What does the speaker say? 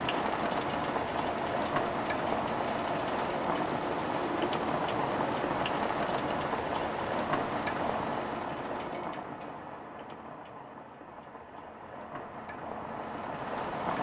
(no speech)